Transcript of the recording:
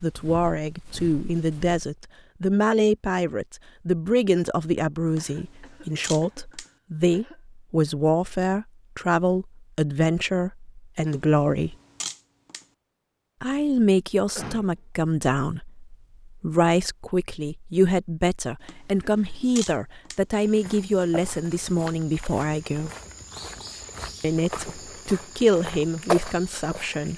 the Tuareg, too, in the desert, the Malay pirate, the brigand of the Abruzzi. In short, they was warfare, travel, adventure, and glory. I'll make your stomach come down. Rise quickly, you had better, and come hither, that I may give you a lesson this morning before I go. In it, to kill him with consumption.